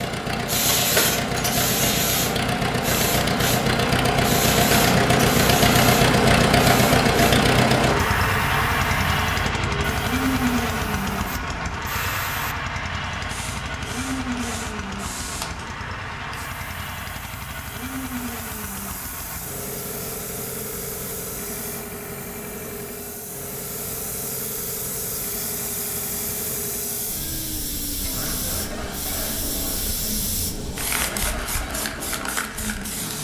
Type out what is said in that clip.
(no speech)